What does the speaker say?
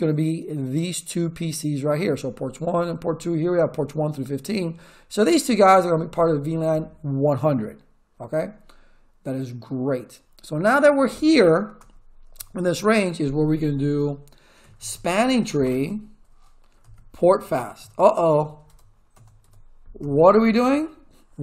going to be these two PCs right here. So ports 1 and port 2, here we have ports 1 through 15. So these two guys are going to be part of VLAN 100. Okay, that is great. So now that we're here in this range is where we can do spanning tree, port fast. What are we doing?